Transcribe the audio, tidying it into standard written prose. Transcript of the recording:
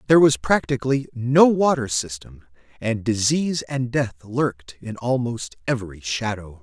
There was practically no water system, and disease and death lurked in almost every shadow.